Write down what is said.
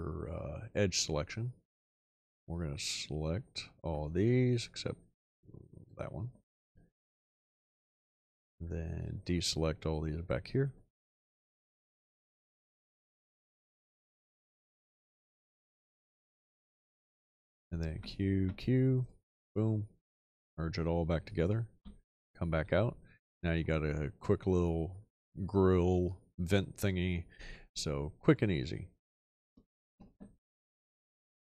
edge selection. We're going to select all of these except that one. Then deselect all these back here. And then Q, boom, merge it all back together. Come back out. Now you got a quick little grill vent thingy. So quick and easy.